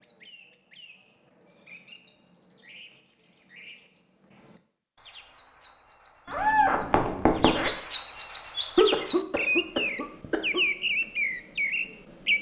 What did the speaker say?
(no speech)